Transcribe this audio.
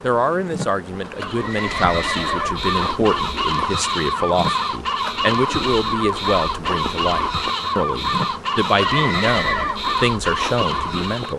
There are in this argument a good many fallacies which have been important in the history of philosophy, and which it will be as well to bring to light, that by being known, things are shown to be mental.